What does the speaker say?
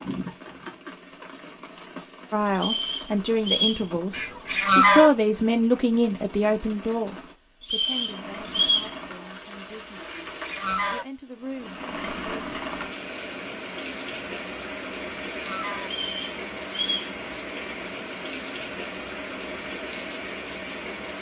trial, and during the intervals, she saw these men looking in at the open door, pretending they had departed there on some business, or enter the room and leave it.